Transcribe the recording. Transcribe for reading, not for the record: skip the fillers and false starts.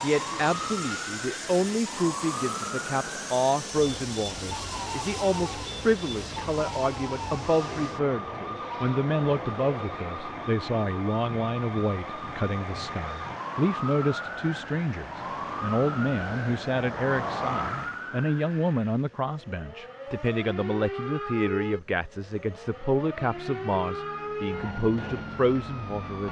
Yet absolutely the only proof he gives of the caps are frozen waters is the almost frivolous color argument above referred to. When the men looked above the cliffs, they saw a long line of white cutting the sky. Leif noticed two strangers, an old man who sat at Eric's side, and a young woman on the crossbench. Depending on the molecular theory of gases against the polar caps of Mars being composed of frozen water